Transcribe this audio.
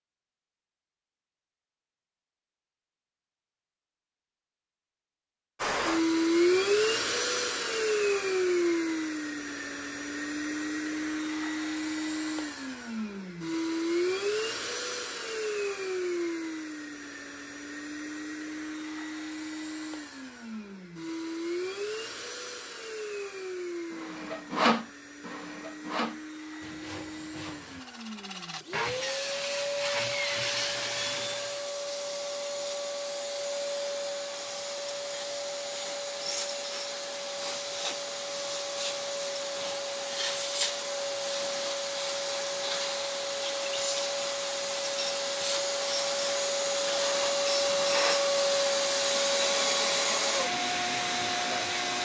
(no speech)